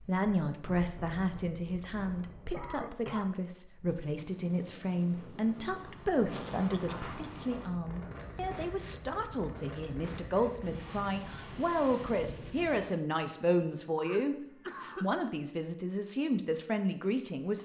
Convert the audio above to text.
Lanyard pressed the hat into his hand, picked up the canvas, replaced it in its frame, and tucked both under the princely arm. They were startled to hear Mr. Goldsmith cry, "Well, Chris, here are some nice bones for you." One of these visitors assumed this friendly greeting was